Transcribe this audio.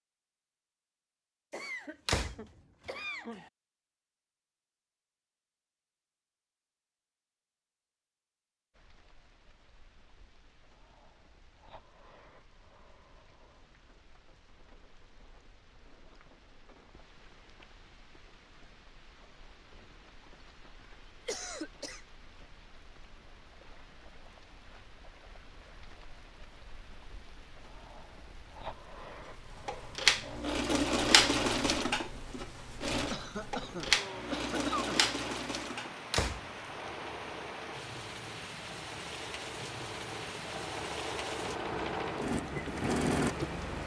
(no speech)